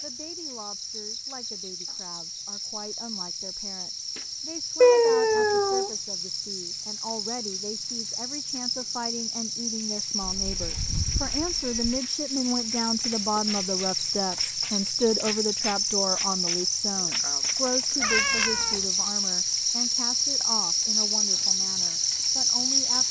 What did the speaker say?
The baby lobsters, like the baby crabs, are quite unlike their parents. They swim about at the surface of the sea, and already they seize every chance of fighting and eating their small neighbors. For answer, the midshipman went down to the bottom of the rough steps and stood over the trapdoor on the loose stone. Grows too big for his suit of armor, and cast it off in a wonderful manner, but only after